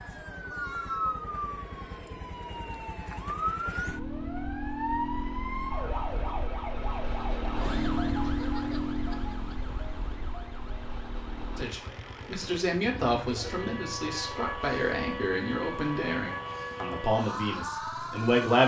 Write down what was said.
Mr. Zamyurtov was tremendously struck by your anger and your open daring. On the palm of Venus, and Weg